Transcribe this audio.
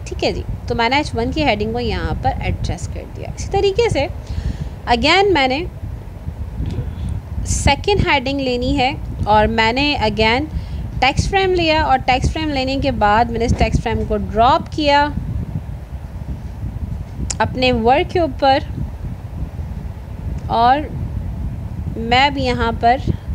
ठीक है जी। तो मैंने H1 की हेडिंग को यहाँ पर एडजस्ट कर दिया। इसी तरीके से अगेन मैंने सेकंड हेडिंग लेनी है और मैंने अगेन टेक्स्ट फ्रेम लिया और टेक्स्ट फ्रेम लेने के बाद मैंने इस टेक्स्ट फ्रेम को ड्रॉप किया अपने वर्ड के ऊपर और मैं भी यहाँ पर